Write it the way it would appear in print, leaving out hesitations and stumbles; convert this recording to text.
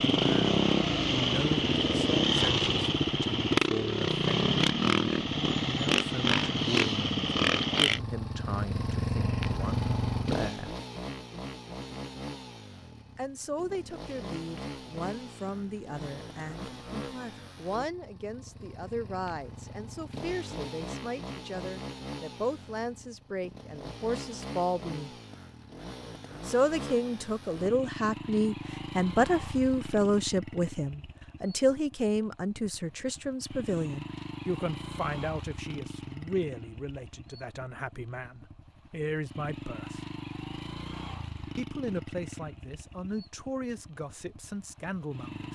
And so they took their leave, one from the other, and what? One against the other rides, and so fiercely they smite each other that both lances break and the horses fall beneath. So the king took a little hackney, and but a few fellowship with him, until he came unto Sir Tristram's pavilion. You can find out if she is really related to that unhappy man. Here is my purse. People in a place like this are notorious gossips and scandal mongers.